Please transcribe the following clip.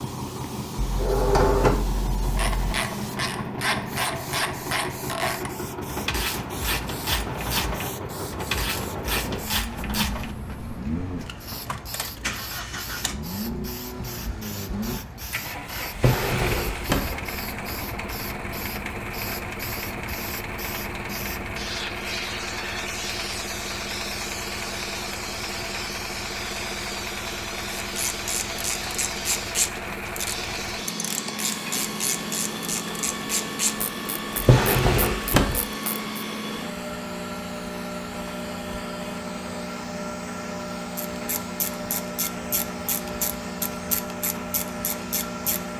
(no speech)